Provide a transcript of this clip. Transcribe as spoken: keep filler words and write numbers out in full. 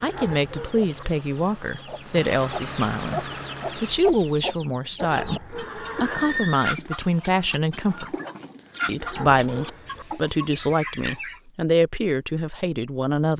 "I can make to please Peggy Walker," said Elsie, smiling, "but you will wish for more style, a compromise between fashion and comfort." By me, but who disliked me, and they appear to have hated one another.